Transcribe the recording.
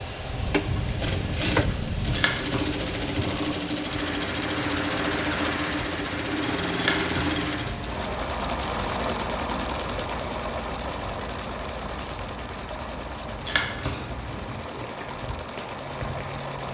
(no speech)